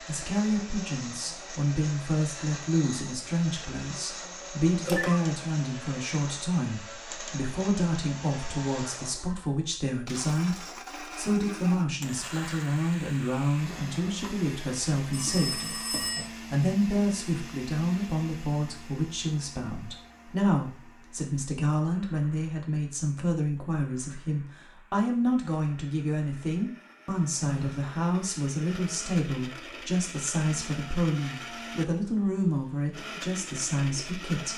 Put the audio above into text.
As carrier pigeons, on being first let loose in a strange place, beat the air at random for a short time, before darting off towards the spot for which they are designed, so did the Marchioness flutter round and round until she believed herself in safety, and then bear swiftly down upon the port for which she was bound. "Now," said Mr. Garland, when they had made some further inquiries of him, "I am not going to give you anything." One side of the house was a little stable, just the size for the pony, with a little room over it, just the size for Kit.